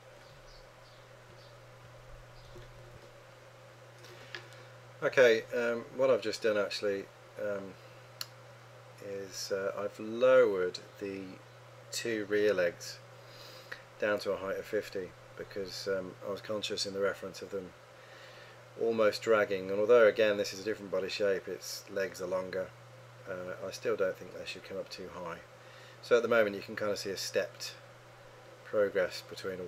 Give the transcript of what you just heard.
Okay, what I've just done actually is I've lowered the two rear legs down to a height of 50 because I was conscious in the reference of them almost dragging, and although again this is a different body shape, its legs are longer, I still don't think they should come up too high. So at the moment you can kind of see a stepped progress between all